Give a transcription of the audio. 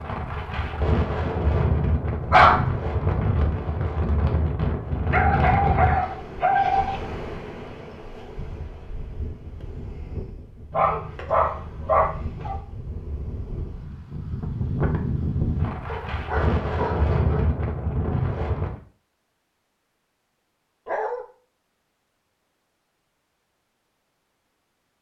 (no speech)